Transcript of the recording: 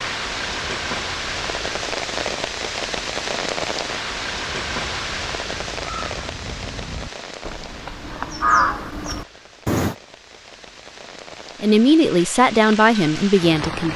And immediately sat down by him and began to converse.